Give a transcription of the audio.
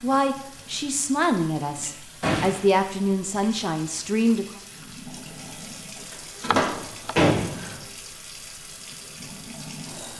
Why, she's smiling at us as the afternoon sunshine streamed across.